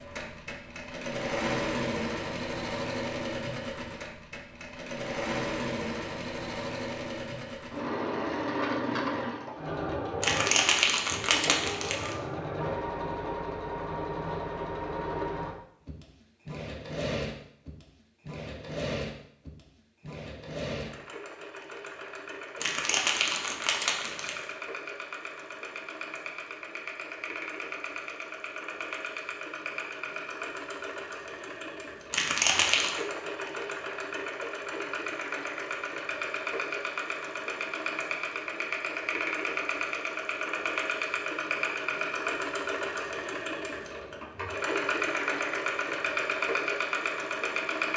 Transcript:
(no speech)